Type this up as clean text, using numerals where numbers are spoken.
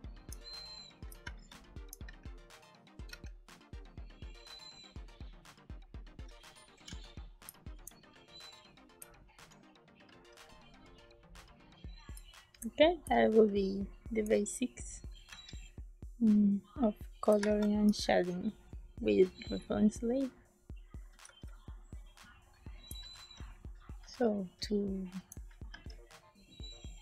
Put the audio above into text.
Okay, I will be the basics of coloring and shading with reference layer. So to